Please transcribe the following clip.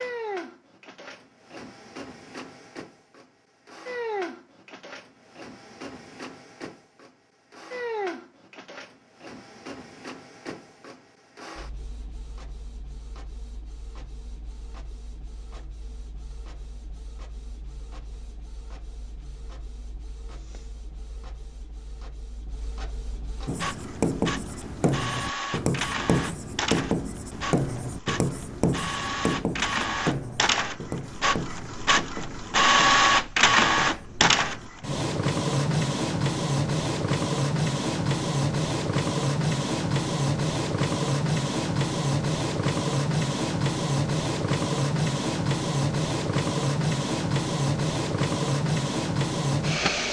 (no speech)